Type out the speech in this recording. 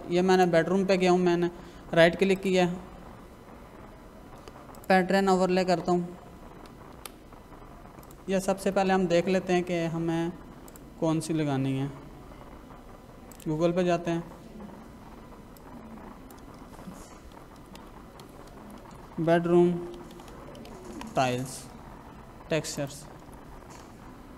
ये मैंने बेडरूम पे गया हूँ, मैंने राइट क्लिक किया, पैटर्न ओवरले करता हूँ। यह सबसे पहले हम देख लेते हैं कि हमें कौन सी लगानी है। गूगल पे जाते हैं, बेडरूम टाइल्स टेक्सचर्स,